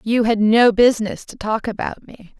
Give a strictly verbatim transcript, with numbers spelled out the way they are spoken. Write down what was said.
You had no business to talk about me.